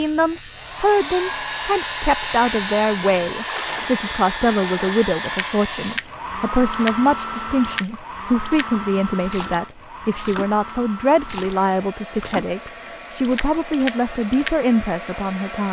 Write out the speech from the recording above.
seen them, heard them, and kept out of their way. Mrs. Costello was a widow with a fortune, a person of much distinction, who frequently intimated that, if she were not so dreadfully liable to sick headaches, she would probably have left a deeper impress upon her time.